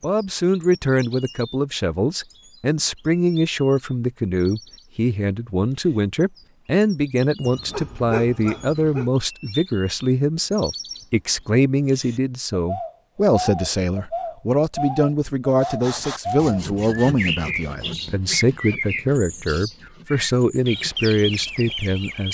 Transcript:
Bob soon returned with a couple of shovels, and springing ashore from the canoe, he handed one to Winter and began at once to ply the other most vigorously himself, exclaiming as he did so, "Well," said the sailor, "what ought to be done with regard to those 6 villains who are roaming about the island?" And sacred a character for so inexperienced a pen as